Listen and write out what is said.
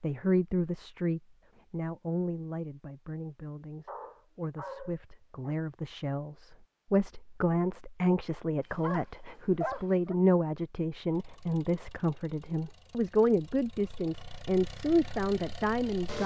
They hurried through the street, now only lighted by burning buildings or the swift glare of the shells. West glanced anxiously at Colette, who displayed no agitation, and this comforted him. He was going a good distance and soon found that Diamond